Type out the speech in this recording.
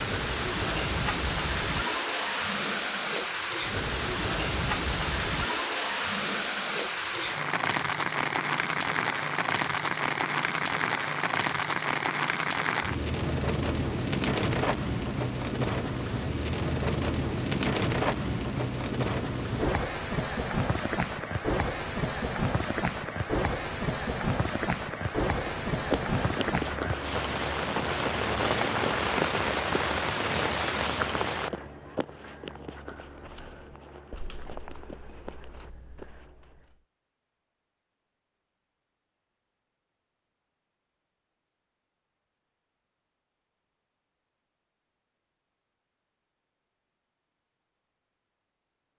(no speech)